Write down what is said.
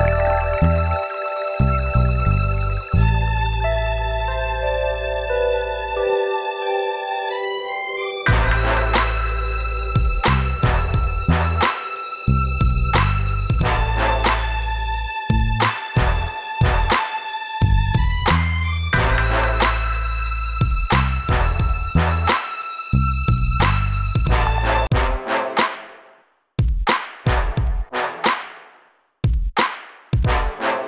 (no speech)